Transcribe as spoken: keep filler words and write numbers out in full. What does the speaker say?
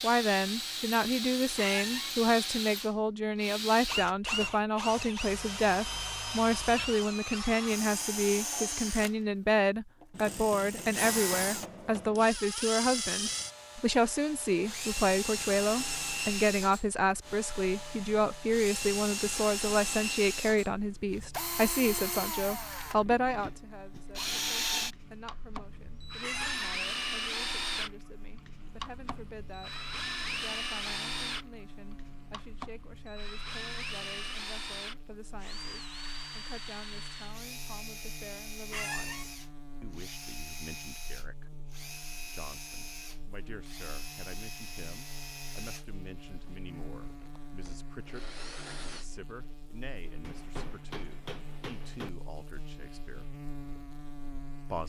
Why then, should not he do the same, who has to make the whole journey of life down to the final halting place of death, more especially when the companion has to be his companion in bed, at board, and everywhere, as the wife is to her husband? We shall soon see, replied Corchuelo, and getting off his ass briskly, he drew out furiously one of the swords the licentiate carried on his beast. I see, said Sancho. I'll bet I ought to have said promotion, and not promotion. It is no matter, as your worship understood me, but heaven forbid that, to gratify my own inclination, I should shake or shatter this pillar of letters and vessel of the sciences, and cut down this towering palm of the fair and liberal arts. I wish that you had mentioned Garrick. Johnson. My dear sir, had I mentioned him, I must have mentioned many more. Missus Pritchard, Missus Cibber, nay, and Mister Cibber too. He too altered Shakespeare. Boswell.